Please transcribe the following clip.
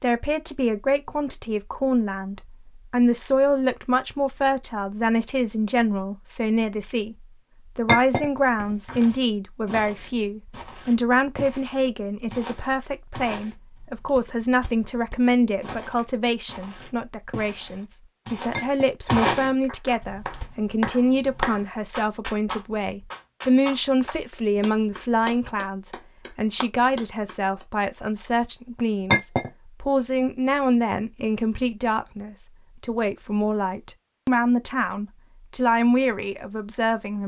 There appeared to be a great quantity of corn land, and the soil looked much more fertile than it is in general so near the sea. The rising grounds, indeed, were very few, and around Copenhagen it is a perfect plain, of course has nothing to recommend it but cultivation, not decorations." She set her lips more firmly together and continued upon her self-appointed way. The moon shone fitfully among the flying clouds, and she guided herself by its uncertain gleams, pausing now and then in complete darkness to wait for more light. "Round the town till I am weary of observing the